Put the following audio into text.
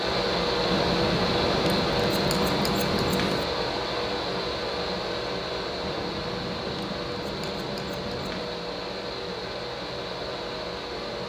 (no speech)